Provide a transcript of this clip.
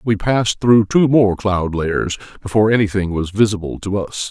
We passed through 2 more cloud layers before anything was visible to us.